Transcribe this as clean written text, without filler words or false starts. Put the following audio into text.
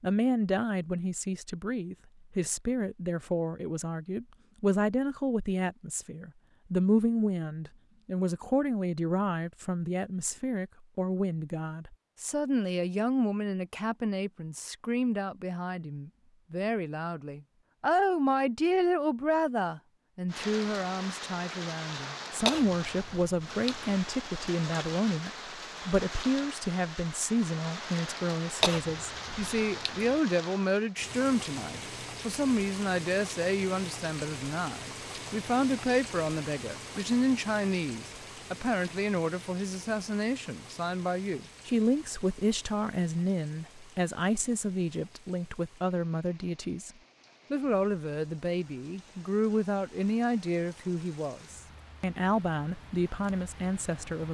A man died when he ceased to breathe. His spirit, therefore, it was argued, was identical with the atmosphere, the moving wind, and was accordingly derived from the atmospheric or wind god. Suddenly a young woman in a cap and apron screamed out behind him, very loudly, "Oh, my dear little brother!" and threw her arms tight around him. Sun worship was of great antiquity in Babylonia, but appears to have been seasonal in its earliest phases. You see, the old devil murdered Sturm tonight. For some reason, I dare say you understand better than I. We found a paper on the beggar, written in Chinese, apparently an order for his assassination, signed by you. She links with Ishtar as Nin, as Isis of Egypt linked with other mother deities. Little Oliver, the baby, grew without any idea of who he was. And Alban, the eponymous ancestor of